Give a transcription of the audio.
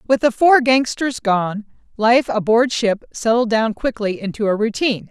With the 4 gangsters gone, life aboard ship settled down quickly into a routine.